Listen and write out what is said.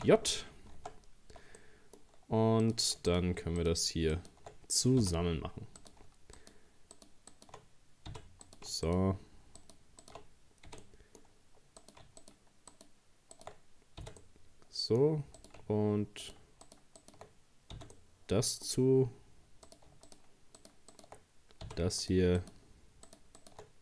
J. Und dann können wir das hier zusammen machen. So. So. Und das zu. Das hier.